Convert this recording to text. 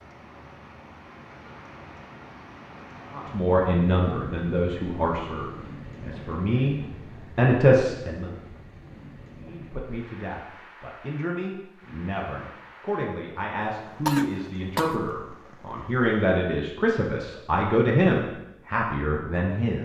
More in number than those who are served. As for me, Anytus and put me to death, but injure me? Never. Accordingly, I ask, who is the interpreter? On hearing that it is Chrysippus, I go to him, happier than his.